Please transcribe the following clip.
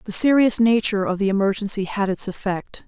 The serious nature of the emergency had its effect.